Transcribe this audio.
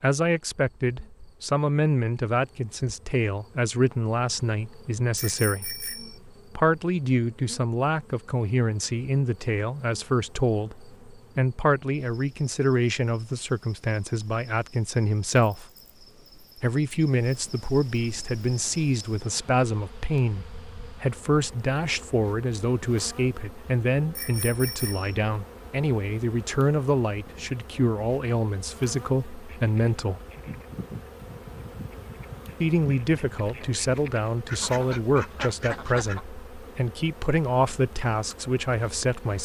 As I expected, some amendment of Atkinson's tale as written last night is necessary, partly due to some lack of coherency in the tale as first told, and partly a reconsideration of the circumstances by Atkinson himself. Every few minutes the poor beast had been seized with a spasm of pain, had first dashed forward as though to escape it, and then endeavored to lie down. Anyway, the return of the light should cure all ailments, physical and mental. Exceedingly difficult to settle down to solid work just at present, and keep putting off the tasks which I have set myself.